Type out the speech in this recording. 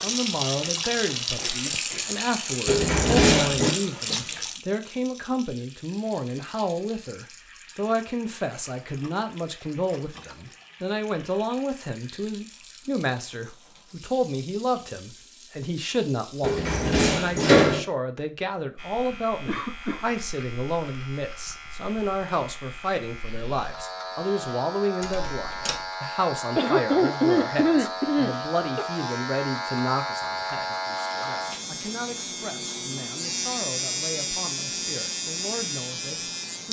On the morrow they buried Baptiste, and afterward, full morning and evening, there came a company to mourn and howl with her, though I confess I could not much condole with them. Then I went along with him to his new master, who told me he loved him, and he should not want. When I came ashore they gathered all about me, I sitting alone in the midst. Some in our house were fighting for their lives, others wallowing in their blood, the house on fire over our heads, and a bloody heathen ready to knock us on the head if we stood out. I cannot express to man the sorrow that lay upon my spirit. The Lord knows it.